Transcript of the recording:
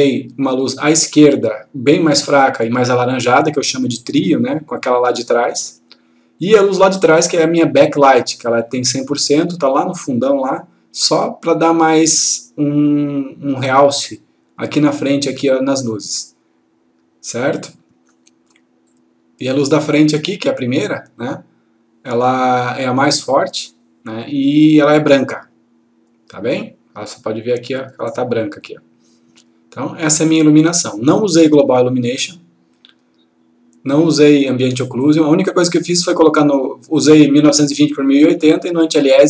uma luz à esquerda bem mais fraca e mais alaranjada, que eu chamo de trio, né, com aquela lá de trás. E a luz lá de trás, que é a minha backlight, que ela tem 100%, está lá no fundão, lá, só para dar mais um realce aqui na frente, aqui nas luzes. Certo? E a luz da frente aqui, que é a primeira, né, ela é a mais forte, né, e ela é branca. Tá bem? Você pode ver aqui, ó, ela está branca aqui. Ó. Então, essa é a minha iluminação. Não usei Global Illumination, não usei Ambient Occlusion. A única coisa que eu fiz foi colocar usei 1920 por 1080 e no anti-aliasing